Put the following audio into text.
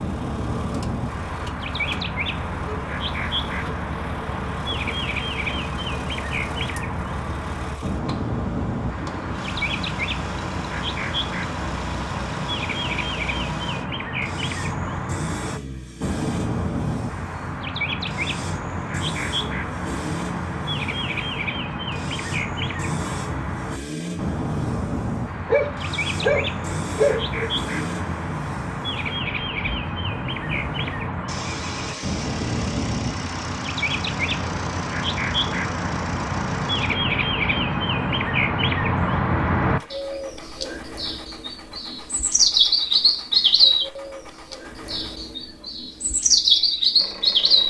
(no speech)